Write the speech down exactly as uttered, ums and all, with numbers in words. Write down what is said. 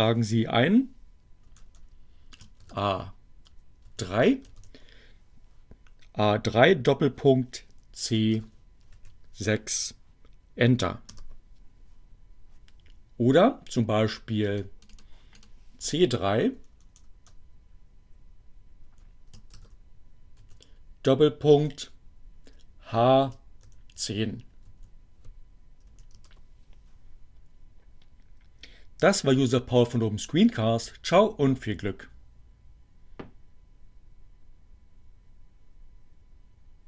tragen Sie ein A drei, A drei Doppelpunkt C sechs, Enter. Oder zum Beispiel C drei Doppelpunkt H zehn. Das war User Paul von Open Screencast. Ciao und viel Glück.